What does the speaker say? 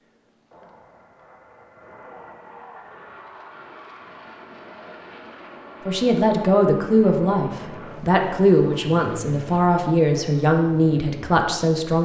For she had let go the clue of life, that clue which once in the far-off years her young need had clutched so strongly.